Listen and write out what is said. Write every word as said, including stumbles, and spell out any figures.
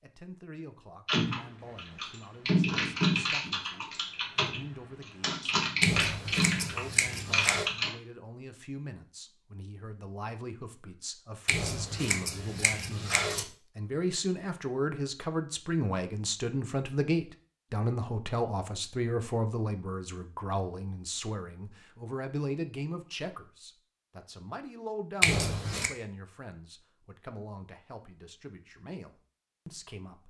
At ten thirty o'clock, the man Bollinger came out of his house in stocking feet and leaned over the gates. The old man Bollinger waited only a few minutes when he heard the lively hoofbeats of Fritz's team of little black mules, and very soon afterward his covered spring wagon stood in front of the gate. Down in the hotel office, three or four of the laborers were growling and swearing over a belated game of checkers. That's a mighty low down that Clay and your friends would come along to help you distribute your mail. This came up.